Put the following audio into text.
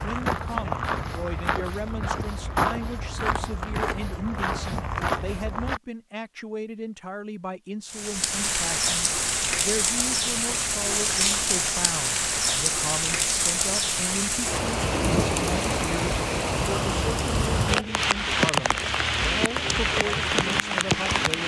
In the common employed in their remonstrance, language so severe and indecent that they had not been actuated entirely by insolence and passion, their views were most solid and profound, and the Commons sent up and into for the social duties in Parliament, all before the commencement of Australia.